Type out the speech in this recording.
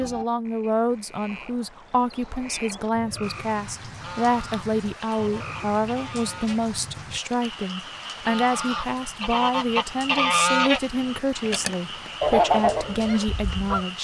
along the roads on whose occupants his glance was cast. That of Lady Aoi, however, was the most striking, and as he passed by, the attendants saluted him courteously, which act Genji acknowledged.